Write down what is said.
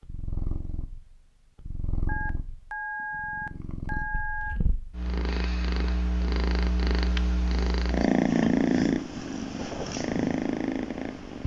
(no speech)